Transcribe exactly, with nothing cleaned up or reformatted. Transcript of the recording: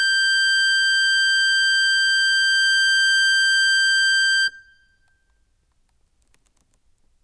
(no speech)